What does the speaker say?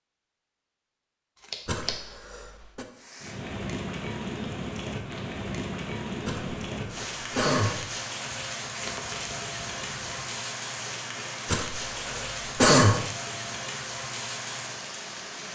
(no speech)